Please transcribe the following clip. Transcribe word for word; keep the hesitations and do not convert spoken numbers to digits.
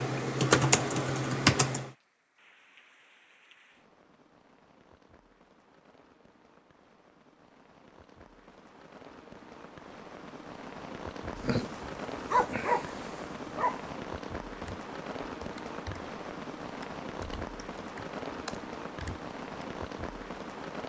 (no speech)